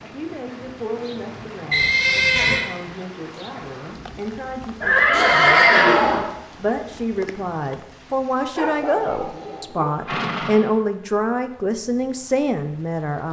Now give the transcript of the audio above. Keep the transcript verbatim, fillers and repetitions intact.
He made it before we left the lab. The telephone Missus Louder and tried to persuade her, but she replied, "For why should I go?" Spot, and only dry, glistening sand met our eyes.